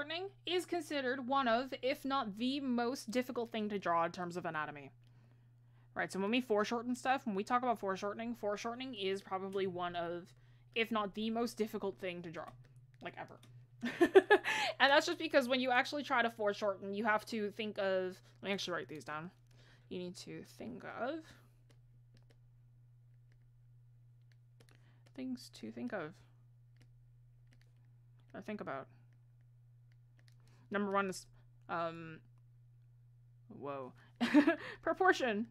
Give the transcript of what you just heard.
is considered one of, if not the most difficult thing to draw in terms of anatomy. Right, so when we foreshorten stuff, when we talk about foreshortening is probably one of, if not the most difficult thing to draw. Like, ever. And that's just because when you actually try to foreshorten, you have to think of... Let me actually write these down. You need to think of... things to think of. Or think about. Number one is... whoa. Proportion.